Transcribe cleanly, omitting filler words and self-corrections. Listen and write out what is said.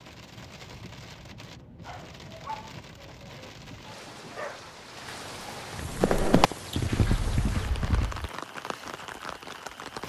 (no speech)